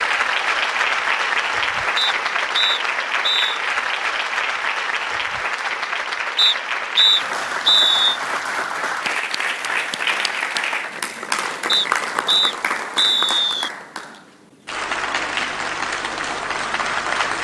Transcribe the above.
(no speech)